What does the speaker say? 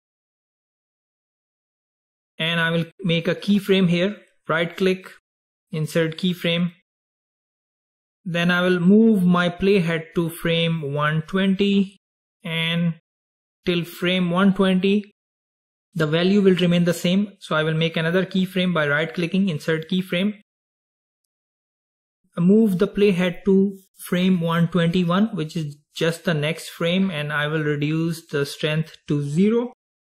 And I will make a keyframe here. Right click, insert keyframe. Then I will move my playhead to frame 120, and till frame 120 the value will remain the same. So I will make another keyframe by right clicking, insert keyframe. Move the playhead to frame 121, which is just the next frame, and I will reduce the strength to 0.